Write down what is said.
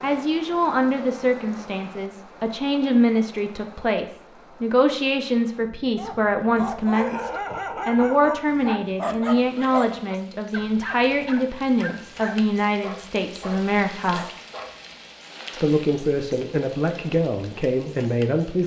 As usual under the circumstances, a change of ministry took place, negotiations for peace were at once commenced, and the war terminated in the acknowledgment of the entire independence of the United States of America. The looking person in a black gown came and made unpleasant